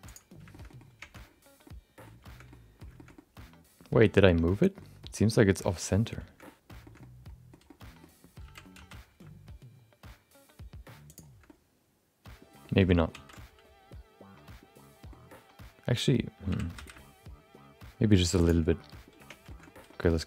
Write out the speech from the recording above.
Wait, did I move it? It seems like it's off center. Maybe not. Actually, maybe just a little bit. Okay, let's